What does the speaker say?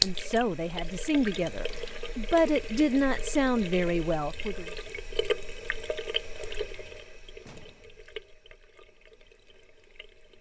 and so they had to sing together. But it did not sound very well for the...